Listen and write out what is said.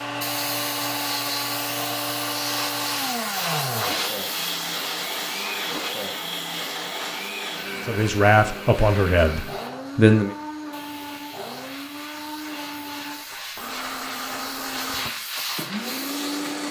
of his wrath upon her head. Then